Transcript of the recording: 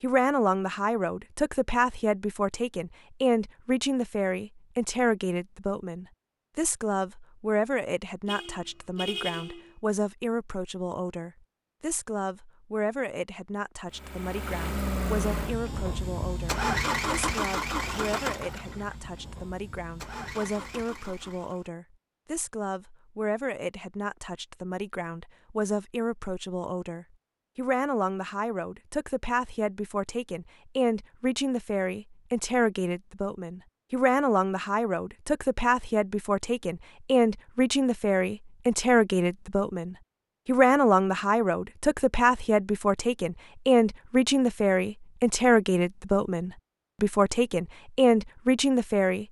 He ran along the high road, took the path he had before taken, and, reaching the ferry, interrogated the boatman. This glove, wherever it had not touched the muddy ground, was of irreproachable odor. Wherever it had not touched the muddy ground, was of irreproachable odor. This glove, wherever it had not touched the muddy ground, was of irreproachable odor. This glove, wherever it had not touched the muddy ground, was of irreproachable odor. He ran along the high road, took the path he had before taken, and, reaching the ferry, interrogated the boatman. He ran along the high road, took the path he had before taken, and, reaching the ferry, interrogated the boatman. He ran along the high road, took the path he had before taken, and, reaching the ferry, interrogated the boatman.